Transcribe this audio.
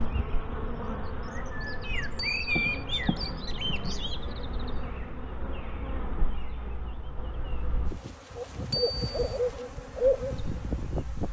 (no speech)